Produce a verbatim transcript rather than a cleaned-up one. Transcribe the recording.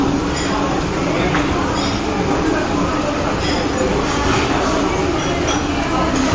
(no speech)